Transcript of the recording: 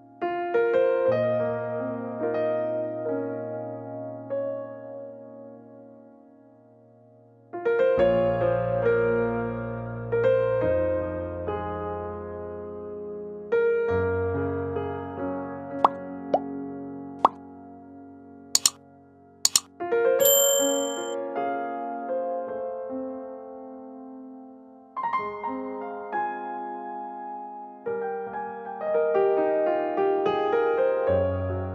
(no speech)